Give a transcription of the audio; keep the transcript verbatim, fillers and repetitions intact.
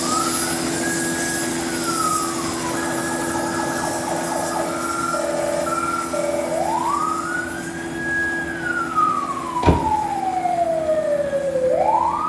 (no speech)